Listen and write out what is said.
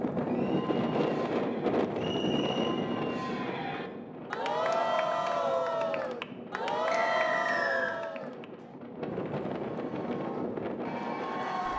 (no speech)